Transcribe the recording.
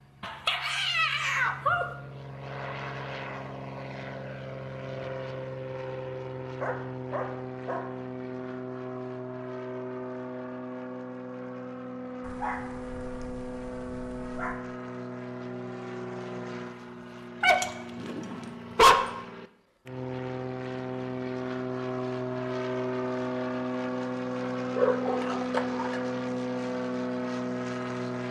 (no speech)